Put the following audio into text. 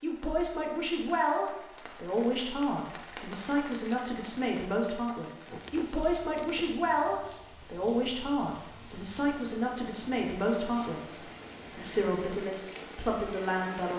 You boys might wish as well. They all wished hard, for the sight was enough to dismay the most heartless. You boys might wish as well. They all wished hard, for the sight was enough to dismay the most heartless, said Cyril bitterly, plumping the lamb bellow